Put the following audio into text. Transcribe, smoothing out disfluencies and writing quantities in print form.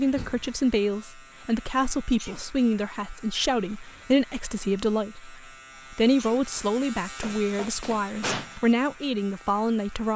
waving their kerchiefs and veils, and the castle people swinging their hats and shouting in an ecstasy of delight. Then he rode slowly back to where the squires were now aiding the fallen knight to rise.